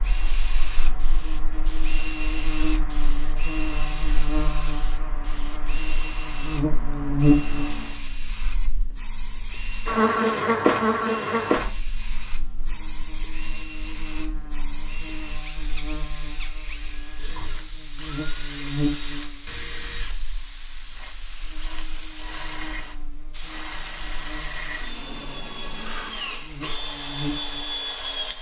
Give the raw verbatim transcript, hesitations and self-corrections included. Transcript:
(no speech)